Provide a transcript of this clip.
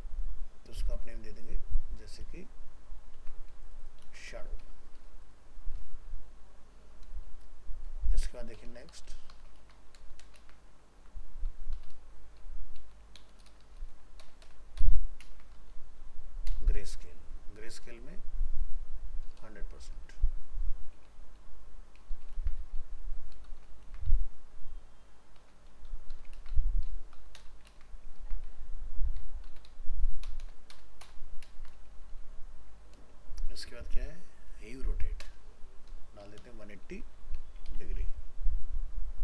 तो उसका आप नेम दे देंगे जैसे कि शैडो। इसके बाद देखिए next, grey scale. Grey scale में 100%। इसके बाद क्या है, ह्यू रोटेट डाल देते हैं 180 डिग्री।